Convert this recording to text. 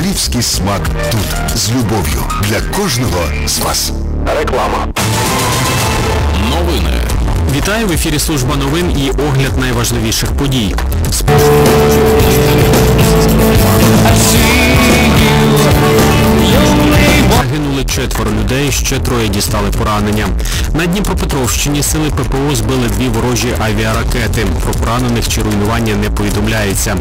Львівський смак тут з любов'ю для кожного з вас. Реклама. Новини. Вітаю, в ефірі служба новин і огляд найважливіших подій. Загинули 4 людей, ще 3 дістали поранення. На Дніпропетровщині сили ППО збили 2 ворожі авіаракети. Про поранених чи руйнування не повідомляється.